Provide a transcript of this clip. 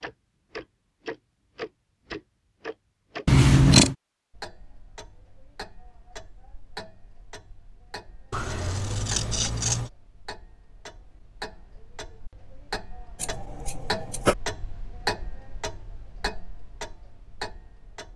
(no speech)